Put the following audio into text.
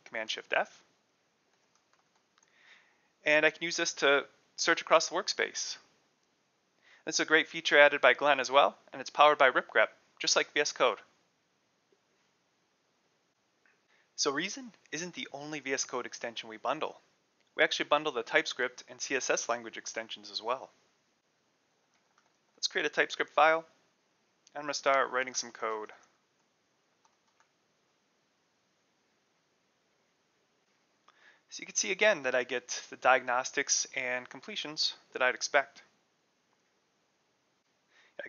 Command-Shift-F. And I can use this to search across the workspace. This is a great feature added by Glenn as well, and it's powered by ripgrep, just like VS Code. So Reason isn't the only VS Code extension we bundle. We actually bundle the TypeScript and CSS language extensions as well. Let's create a TypeScript file. I'm going to start writing some code. So you can see again that I get the diagnostics and completions that I'd expect.